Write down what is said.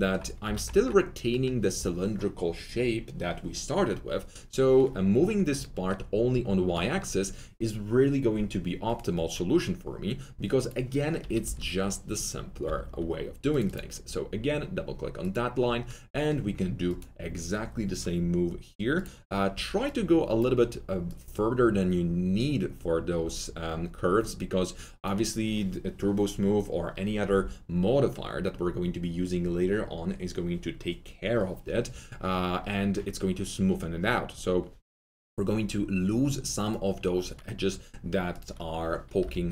that I'm still retaining the cylindrical shape that we started with. So moving this part only on the y-axis is really going to be optimal solution for me, because again, it's just the simpler way of doing things. So again, double click on that line, and we can do exactly the same move here. Try to go a little bit further than you need for those curves, because obviously the Turbo Smooth or any other modifier that we're going to be using later on is going to take care of that, and it's going to smoothen it out. So we're going to lose some of those edges that are poking